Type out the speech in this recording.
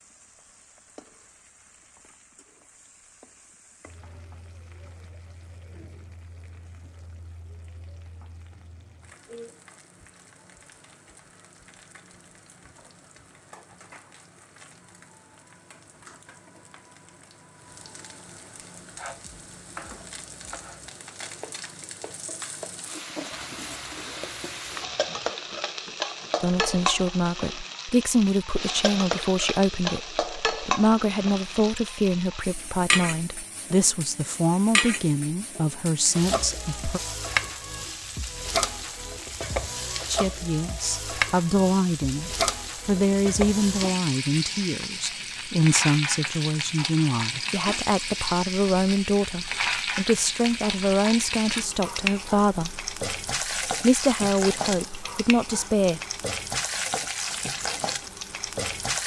Donaldson assured Margaret Dixon would have put the channel before she opened it, but Margaret had not a thought of fear in her preoccupied mind. This was the formal beginning of her sense of Chip, yes, of delight in it, for there is even delight in tears in some situations in life. She had to act the part of a Roman daughter and give strength out of her own scanty stock to her father. Mr. Hale would hope, would not despair.